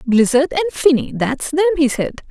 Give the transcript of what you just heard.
Blizzard and Finny, that's them, he said.